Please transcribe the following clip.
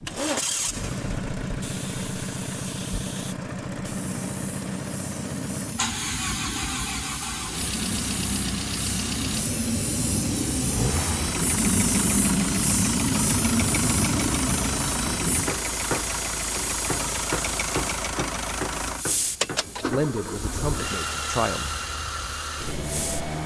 Blended with a trumpet note of triumph.